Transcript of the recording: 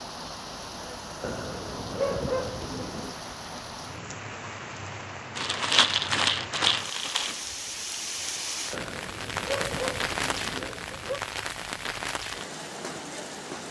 (no speech)